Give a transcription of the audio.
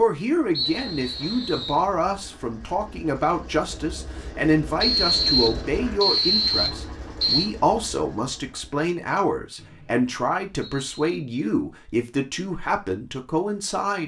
For here again, if you debar us from talking about justice and invite us to obey your interest, we also must explain ours and try to persuade you if the two happen to coincide.